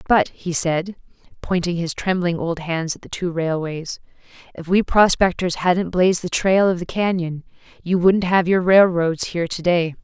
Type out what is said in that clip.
But, he said, pointing his trembling old hands at the 2 railways, if we prospectors hadn't blazed the trail of the canyon, you wouldn't have your railroads here today.